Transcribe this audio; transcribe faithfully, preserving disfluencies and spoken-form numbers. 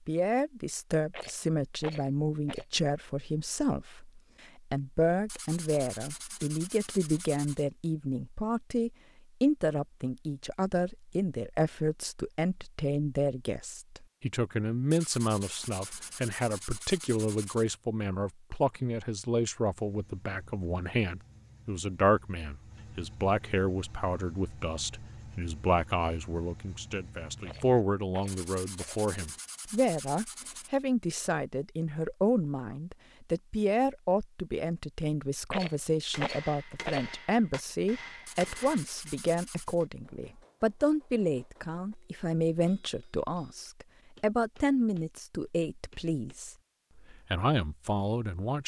Pierre disturbed the symmetry by moving a chair for himself, and Berg and Vera immediately began their evening party, interrupting each other in their efforts to entertain their guest. He took an immense amount of snuff and had a particularly graceful manner of plucking at his lace ruffle with the back of one hand. He was a dark man. His black hair was powdered with dust, and his black eyes were looking steadfastly forward along the road before him. Vera, having decided in her own mind that Pierre ought to be entertained with conversation about the French embassy, at once began accordingly. But don't be late, Count, if I may venture to ask. About ten minutes to eight, please. And I am followed and watched